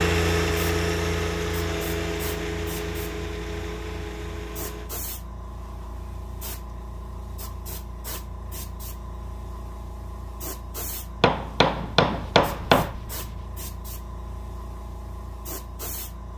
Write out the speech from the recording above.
(no speech)